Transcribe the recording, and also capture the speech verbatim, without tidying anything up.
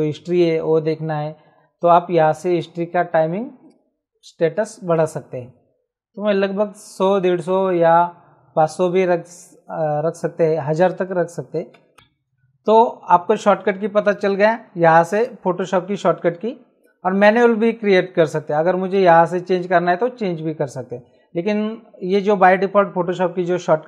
History है वो देखना है तो आप यहाँ से हिस्ट्री का टाइमिंग स्टेटस बढ़ा सकते हैं। तो मैं लगभग सौ डेढ़ सौ या पाँच सौ भी रख रख सकते हैं, हज़ार तक रख सकते हैं। तो आपको शॉर्टकट की पता चल गया यहाँ से फोटोशॉप की शॉर्टकट की, और मैनुअल भी क्रिएट कर सकते हैं। अगर मुझे यहाँ से चेंज करना है तो चेंज भी कर सकते हैं, लेकिन ये जो बाय डिफ़ॉल्ट फोटोशॉप की जो शॉर्टकट